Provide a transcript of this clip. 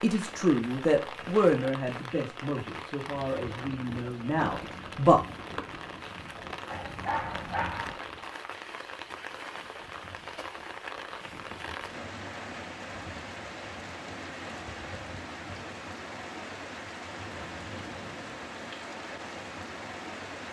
It is true that Werner had the best motive so far as we know now, but